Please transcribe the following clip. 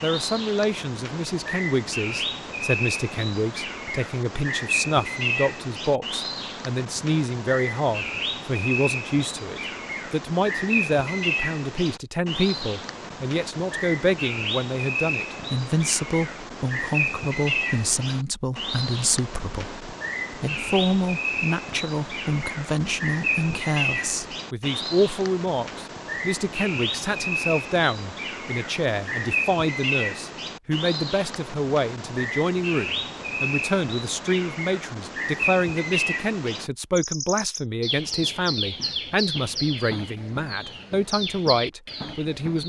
"There are some relations of Mrs. Kenwigs's," said Mr. Kenwigs, taking a pinch of snuff from the doctor's box and then sneezing very hard, for he wasn't used to it, "that might leave their £100 apiece to 10 people, and yet not go begging when they had done it." Invincible, unconquerable, insurmountable and insuperable. Informal, natural, unconventional and careless. With these awful remarks, Mr. Kenwigs sat himself down in a chair and defied the nurse, who made the best of her way into the adjoining room and returned with a stream of matrons declaring that Mr. Kenwigs had spoken blasphemy against his family and must be raving mad. No time to write, but that he was